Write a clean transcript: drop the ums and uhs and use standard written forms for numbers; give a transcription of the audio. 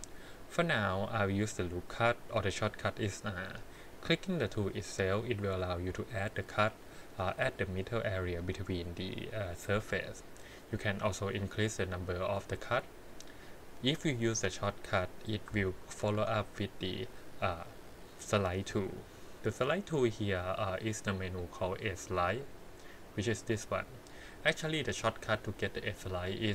For now, I will use the loop cut, or the shortcut is clicking the tool itself. It will allow you to add the cut at the middle area between the surface. You can also increase the number of the cut. If you use the shortcut, it will follow up with the slide tool. The slide tool here is the menu called Edge Slide, which is this one. Actually, the shortcut to get the Edge Slide is